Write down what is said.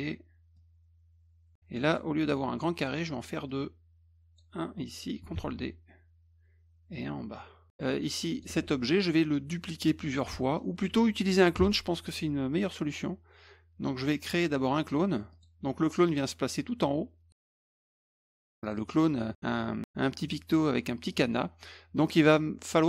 Et là, au lieu d'avoir un grand carré, je vais en faire deux. Un ici, CTRL D, et un en bas. Ici, cet objet, je vais le dupliquer plusieurs fois, ou plutôt utiliser un clone, je pense que c'est une meilleure solution. Donc je vais créer d'abord un clone. Donc le clone vient se placer tout en haut. Voilà, le clone a un petit picto avec un petit cadenas. Donc il va falloir